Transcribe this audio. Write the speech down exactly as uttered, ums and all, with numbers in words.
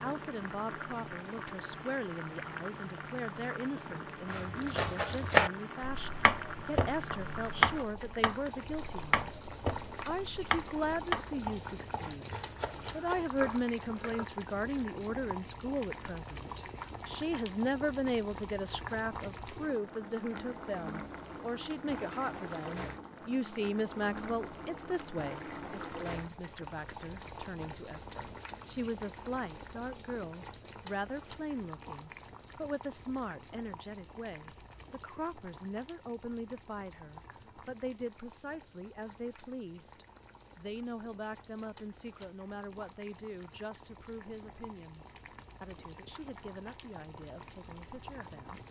Alfred and Bob Cropper looked her squarely in the eyes and declared their innocence in their usual gentlemanly fashion. Yet Esther felt sure that they were the guilty ones. "I should be glad to see you succeed, but I have heard many complaints regarding the order in school at present. She has never been able to get a scrap of proof as to who took them, or she'd make it hot for them. You see, Miss Maxwell, it's this way," explained Mister Baxter, turning to Esther. She was a slight, dark girl, rather plain looking, but with a smart, energetic way. The Croppers never openly defied her, but they did precisely as they pleased. "They know he'll back them up in secret no matter what they do, just to prove his opinions," attitude that she had given up the idea of taking a picture of them.